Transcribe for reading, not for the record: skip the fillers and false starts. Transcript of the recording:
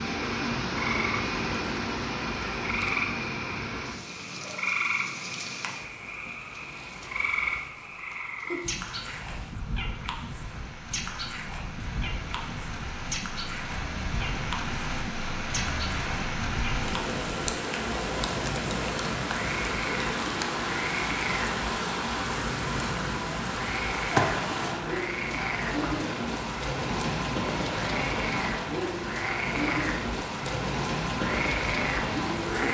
(no speech)